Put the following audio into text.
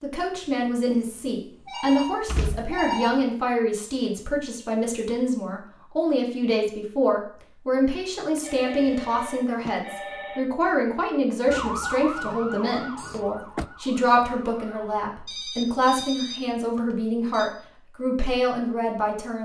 The coachman was in his seat, and the horses, a pair of young and fiery steeds purchased by Mr. Dinsmore only a few days before, were impatiently stamping and tossing their heads, requiring quite an exertion of strength to hold them in. She dropped her book in her lap, and clasping her hands over her beating heart, grew pale and red by turns.